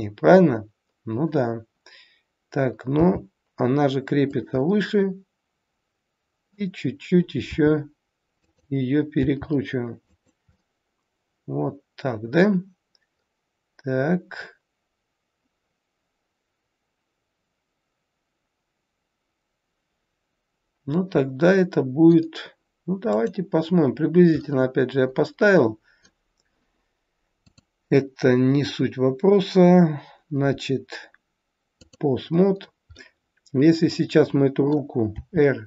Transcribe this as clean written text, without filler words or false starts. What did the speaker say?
Правильно? Ну да. Так, ну, она же крепится выше. И чуть-чуть еще ее перекручиваем. Вот так, да? Так. Ну, тогда это будет... Ну, давайте посмотрим. Приблизительно, опять же, я поставил. Это не суть вопроса. Значит, посмотр. Если сейчас мы эту руку R